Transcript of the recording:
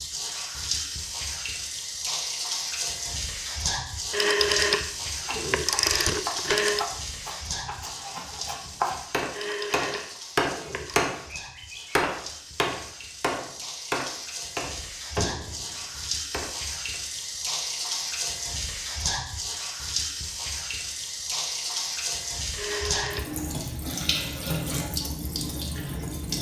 (no speech)